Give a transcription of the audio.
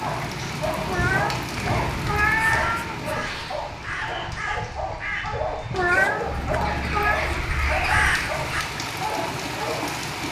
(no speech)